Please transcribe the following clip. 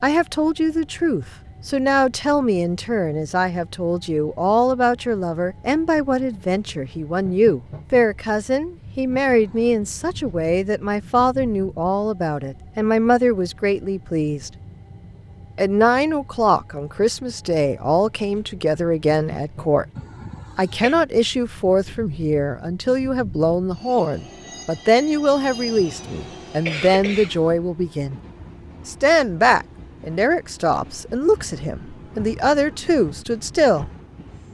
I have told you the truth. So now tell me in turn, as I have told you, all about your lover and by what adventure he won you. Fair cousin, he married me in such a way that my father knew all about it, and my mother was greatly pleased. At 9 o'clock on Christmas Day, all came together again at court. I cannot issue forth from here until you have blown the horn, but then you will have released me, and then the joy will begin. Stand back! And Eric stops and looks at him, and the other two stood still.